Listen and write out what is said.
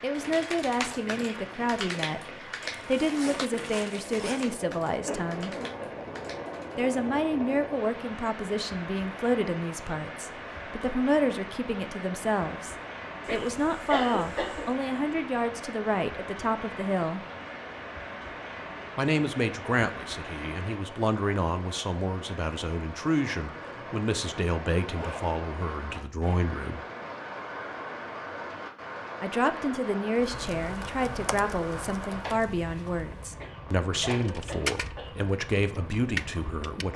It was no good asking any of the crowd we met. They didn't look as if they understood any civilized tongue. There's a mighty miracle-working proposition being floated in these parts, but the promoters are keeping it to themselves. It was not far off, only 100 yards to the right at the top of the hill. "My name is Major Grantley," said he, and he was blundering on with some words about his own intrusion when Mrs. Dale begged him to follow her into the drawing room. I dropped into the nearest chair and tried to grapple with something far beyond words. Never seen before, and which gave a beauty to her which